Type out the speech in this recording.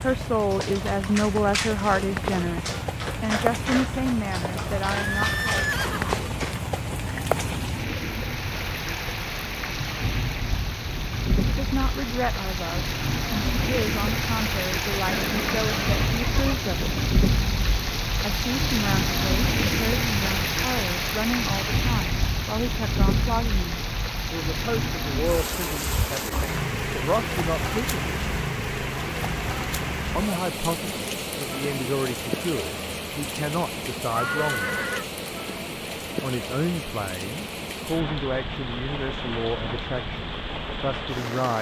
Her soul is as noble as her heart is generous, and just in the same manner that I am not She does not regret our love, and she is, on the contrary, delighted to show us that she approves of it. I seized him round his waist and carried him round his tires, running all the time, while he kept on flogging me. It was a post of the royal prison everything, but Ross did not speak of it. On the hypothesis that the end is already secured, he cannot decide wrongly. On his own plane, calls into action the universal law of attraction, thus giving rise